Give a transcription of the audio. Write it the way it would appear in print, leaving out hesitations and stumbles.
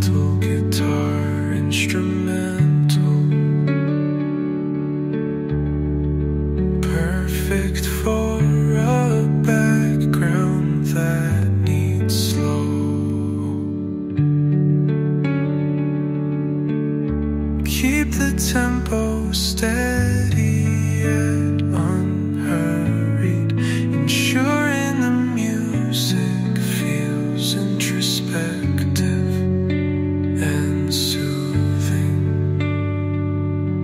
guitar instrumental, perfect for a background that needs slow. Keep the tempo steady yet unhurried, ensuring the music feels introspective and soothing.